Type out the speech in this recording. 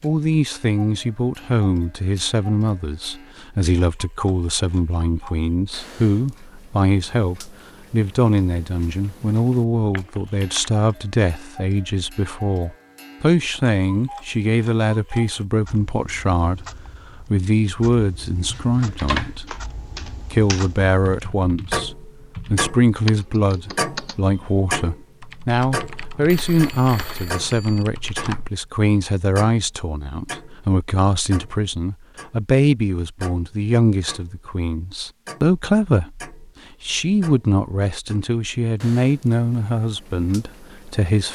All these things he brought home to his 7 mothers, as he loved to call the 7 blind queens, who, by his help, lived on in their dungeon when all the world thought they had starved to death ages before. Post saying, she gave the lad a piece of broken potsherd with these words inscribed on it: "Kill the bearer at once, and sprinkle his blood like water." Now, very soon after the 7 wretched hapless queens had their eyes torn out and were cast into prison, a baby was born to the youngest of the queens. So clever! She would not rest until she had made known her husband to his